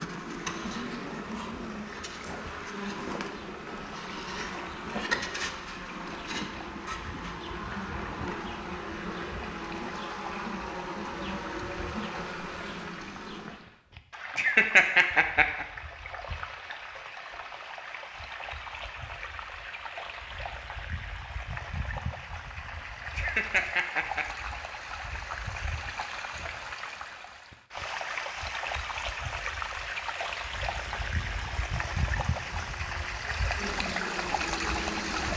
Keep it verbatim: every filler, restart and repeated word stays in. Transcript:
(no speech)